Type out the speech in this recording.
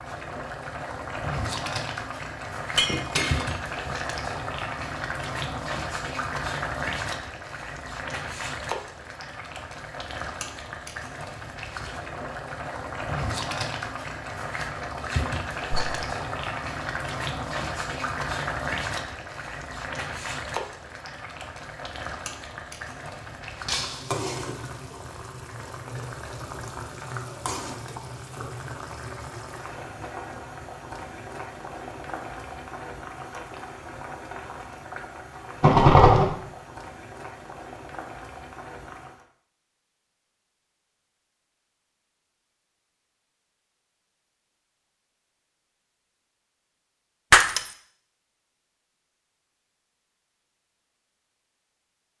(no speech)